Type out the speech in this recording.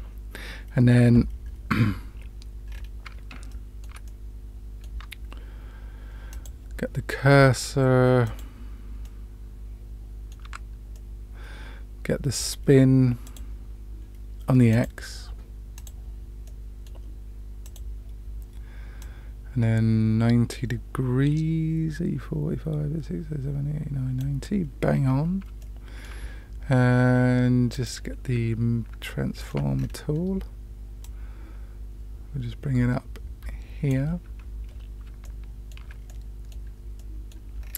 And then get the cursor, get the spin on the X, and then 90 degrees, 45, 86, 87, 89, 90, bang on. And just get the transformer tool. We'll just bring it up here.